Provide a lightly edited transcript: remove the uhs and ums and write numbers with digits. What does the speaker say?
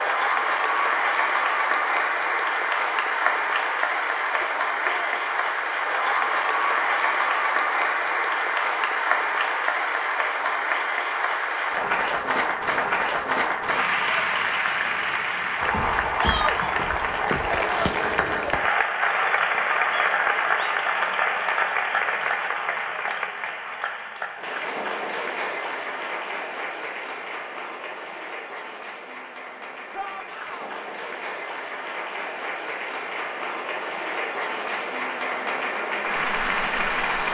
(no speech)